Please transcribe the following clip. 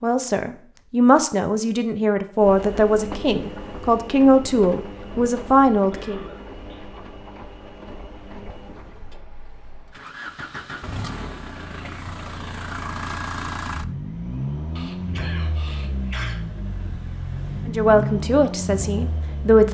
Well, sir, you must know, as you didn't hear it afore, that there was a king, called King O'Toole, who was a fine old king. And you're welcome to it, says he, though it's